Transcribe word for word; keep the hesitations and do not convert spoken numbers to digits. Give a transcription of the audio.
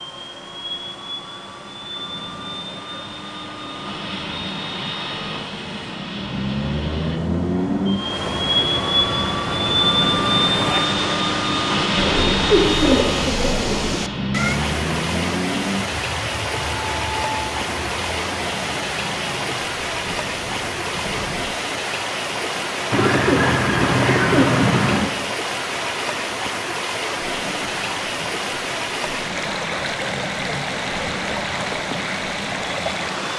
(no speech)